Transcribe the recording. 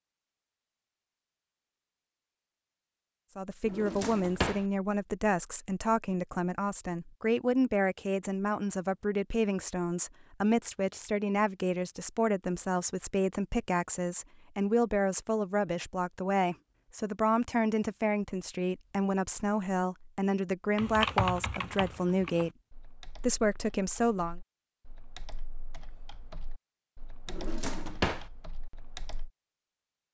Saw the figure of a woman sitting near one of the desks and talking to Clement Austin. Great wooden barricades and mountains of uprooted paving stones, amidst which sturdy navigators disported themselves with spades and pickaxes, and wheelbarrows full of rubbish blocked the way. So the brougham turned into Farrington Street and went up Snow Hill and under the grim black walls of dreadful Newgate. This work took him so long